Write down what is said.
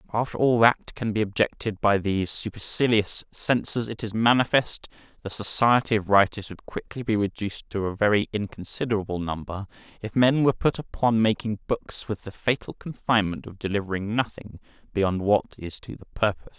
After all that can be objected by these supercilious censors, it is manifest the society of writers would quickly be reduced to a very inconsiderable number if men were put upon making books with the fatal confinement of delivering nothing beyond what is to the purpose.